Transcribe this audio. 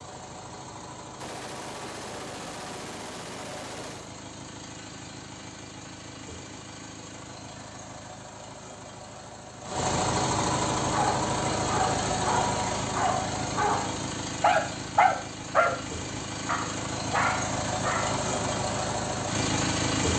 (no speech)